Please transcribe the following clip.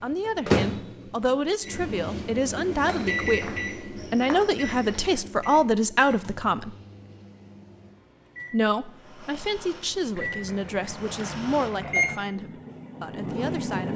On the other hand, although it is trivial, it is undoubtedly queer, and I know that you have a taste for all that is out of the common. No, I fancy Chiswick is an address which is more likely to find him, but at the other side of